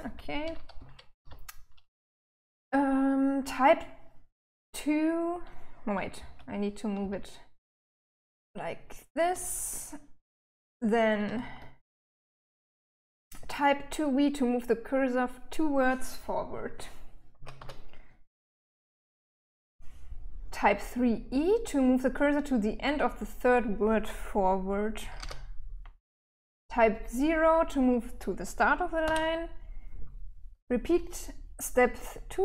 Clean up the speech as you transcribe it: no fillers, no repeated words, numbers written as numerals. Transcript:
Okay. Type 2. Oh, wait, I need to move it like this. Then type 2V to move the cursor 2 words forward. Type 3E to move the cursor to the end of the 3rd word forward. Type 0 to move to the start of the line. Repeat step 2